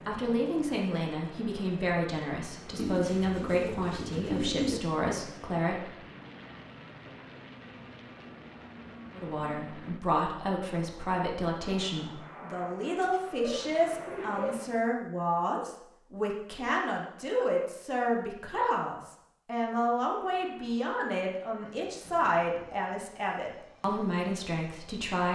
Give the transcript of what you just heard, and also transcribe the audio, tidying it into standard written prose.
After leaving St. Helena, he became very generous, disposing of a great quantity of ship's stores, claret, water, brought out for his private delectation. The little fish's answer was, "We cannot do it, sir, because..." And a long way beyond it, on each side, Alice added all her might and strength to try